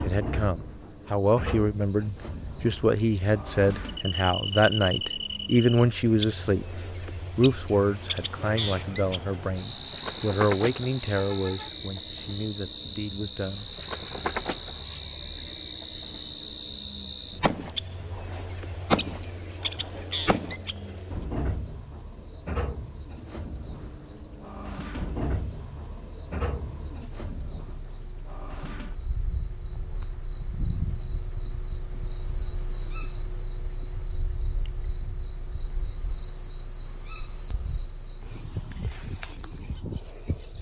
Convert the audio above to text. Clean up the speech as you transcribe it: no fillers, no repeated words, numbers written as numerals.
It had come. How well she remembered just what he had said, and how, that night, even when she was asleep, Rufe's words had clanged like a bell in her brain. What her awakening terror was when she knew that the deed was done.